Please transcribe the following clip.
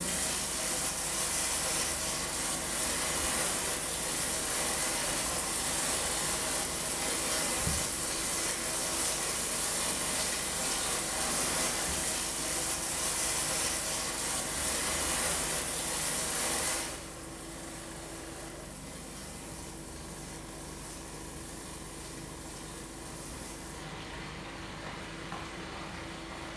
(no speech)